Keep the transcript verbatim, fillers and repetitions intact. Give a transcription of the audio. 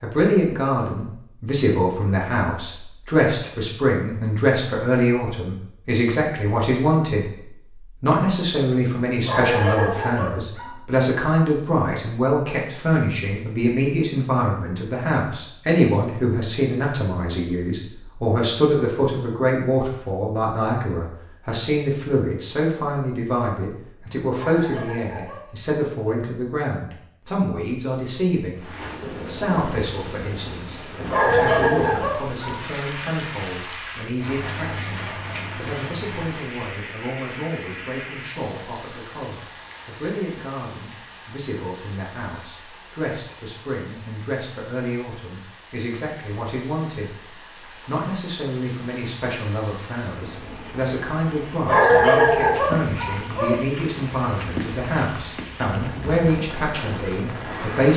A brilliant garden, visible from the house, dressed for spring and dressed for early autumn, is exactly what is wanted, not necessarily from any special love of flowers, but as a kind of bright and well kept furnishing of the immediate environment of the house. Anyone who has seen an atomizer used, or has stood at the foot of a great waterfall like Niagara, has seen the fluid so finely divided that it will float in the air instead of falling to the ground. Some weeds are deceiving. Sow thistle, for instance, which has the look of a promising firm handhold and easy extraction, but has a disappointing way of almost always breaking short off at the collar. A brilliant garden, visible from the house, dressed for spring and dressed for early autumn, is exactly what is wanted, not necessarily from any special love of flowers, but as a kind of bright and well-kept furnishing of the immediate environment of the house, and where each patch had been a base